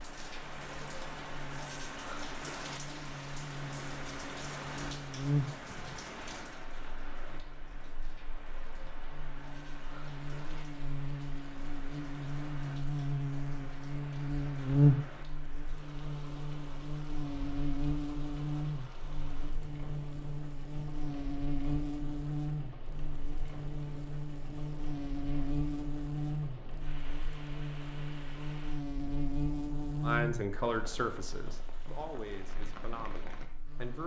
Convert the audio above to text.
Lines and colored surfaces of all ways is phenomenal. And